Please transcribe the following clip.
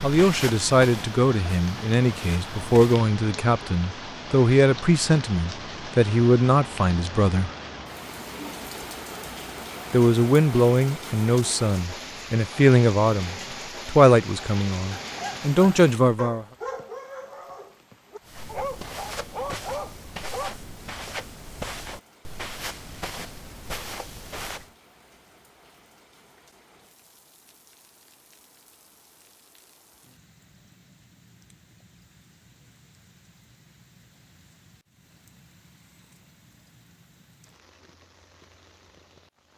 Alyosha decided to go to him in any case before going to the captain, though he had a presentiment that he would not find his brother. There was a wind blowing and no sun, and a feeling of autumn. Twilight was coming on. And don't judge Varvara.